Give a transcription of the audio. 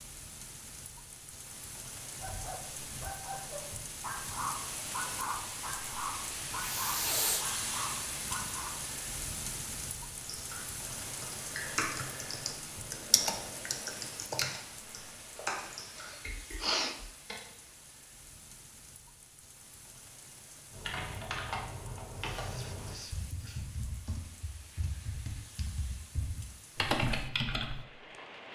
(no speech)